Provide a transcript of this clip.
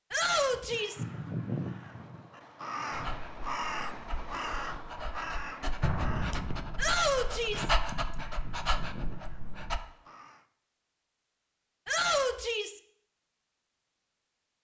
Oh, jeez. Oh, jeez. Oh, jeez.